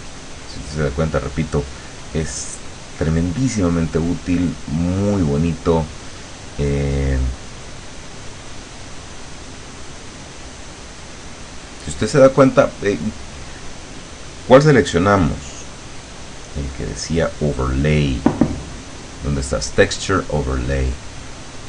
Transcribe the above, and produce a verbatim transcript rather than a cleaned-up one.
Si se da cuenta, repito, es tremendísimamente útil, muy bonito. Eh, si usted se da cuenta, eh, ¿cuál seleccionamos? El que decía overlay. ¿Dónde estás? Texture overlay.